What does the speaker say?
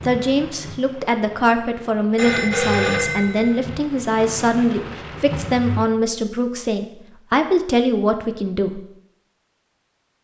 Sir James looked at the carpet for a minute in silence, and then lifting his eyes suddenly, fixed them on Mr. Brooke, saying, "I will tell you what we can do."